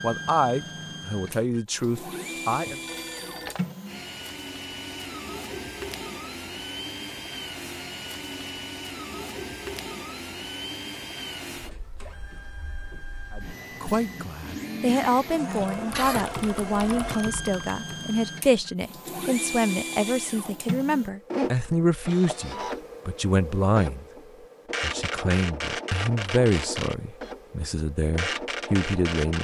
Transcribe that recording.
But I will tell you the truth. I am... quite glad. They had all been born and brought up near the winding Conestoga and had fished in it and swam in it ever since they could remember. Ethne refused you, but you went blind. And she claimed you. I'm very sorry, Mrs. Adair, he repeated lamely.